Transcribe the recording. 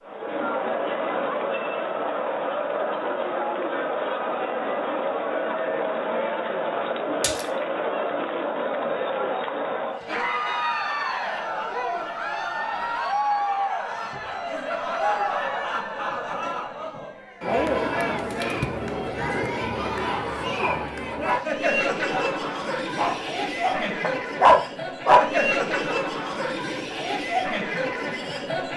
(no speech)